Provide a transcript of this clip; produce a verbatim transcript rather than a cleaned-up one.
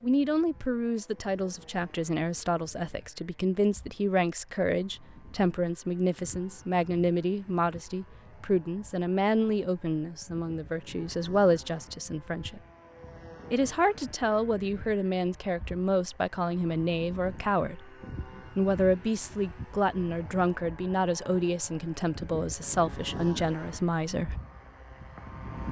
We need only peruse the titles of chapters in Aristotle's Ethics to be convinced that he ranks courage, temperance, magnificence, magnanimity, modesty, prudence, and a manly openness among the virtues, as well as justice and friendship. It is hard to tell whether you hurt a man's character most by calling him a knave or a coward, and whether a beastly glutton or drunkard be not as odious and contemptible as a selfish, ungenerous miser.